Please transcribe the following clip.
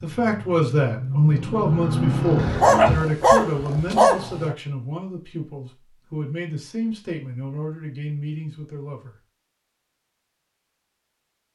The fact was that, only 12 months before, there had occurred a lamentable seduction of one of the pupils who had made the same statement in order to gain meetings with their lover.